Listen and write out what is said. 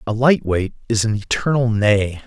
A lightweight is an eternal nay.